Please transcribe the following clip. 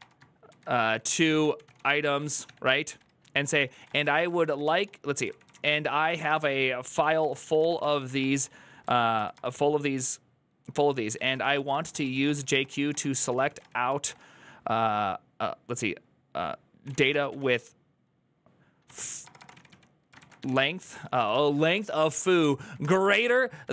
2 items, right? And say, and I would like, let's see, and I have a file full of these, and I want to use JQ to select out, let's see, data with length of foo greater